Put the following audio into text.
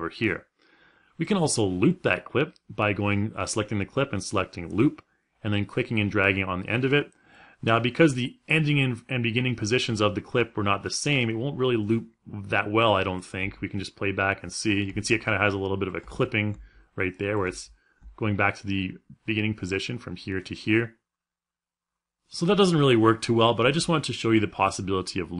over here. We can also loop that clip by selecting the clip and selecting loop, and then clicking and dragging on the end of it. Now, because the ending and beginning positions of the clip were not the same, it won't really loop that well, I don't think. We can just play back and see. You can see it kind of has a little bit of a clipping right there where it's going back to the beginning position from here to here. So that doesn't really work too well, but I just wanted to show you the possibility of